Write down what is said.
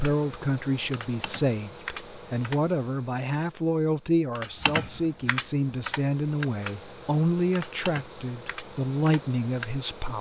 imperiled country should be saved, and whatever by half loyalty or self-seeking seemed to stand in the way only attracted the lightning of his power.